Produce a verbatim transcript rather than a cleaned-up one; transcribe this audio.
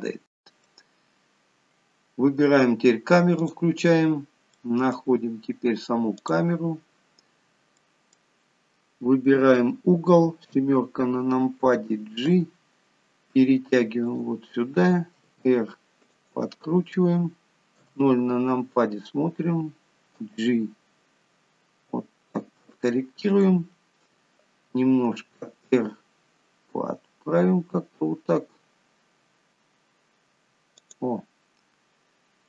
Выбираем теперь камеру, включаем. Находим теперь саму камеру. Выбираем угол. Семерка на нампаде G. Перетягиваем вот сюда. R подкручиваем. ноль на нампаде смотрим. G. Вот так корректируем. Немножко R подправим как-то вот так. О.